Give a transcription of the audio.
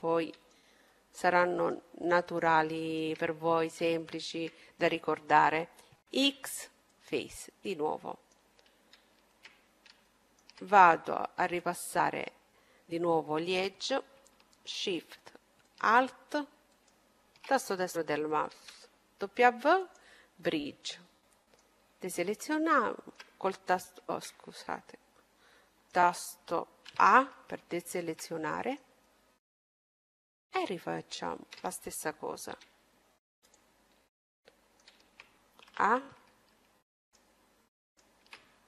poi saranno naturali per voi, semplici da ricordare. X face di nuovo. Vado a ripassare di nuovo gli edge, Shift, Alt, tasto destro del mouse, W, Bridge. Deselezioniamo col tasto, tasto A per deselezionare e rifacciamo la stessa cosa. A,